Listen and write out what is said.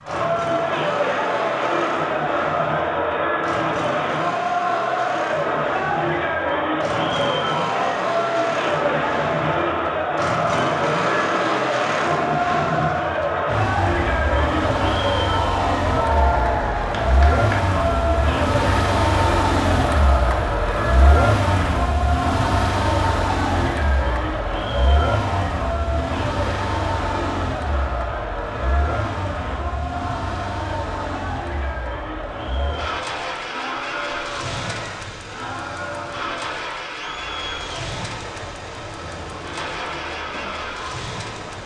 (no speech)